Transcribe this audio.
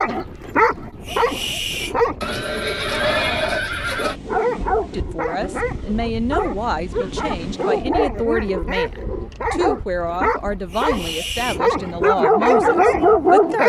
For us, and may in no wise be changed by any authority of man, 2 whereof are divinely established in the law of Moses, but 3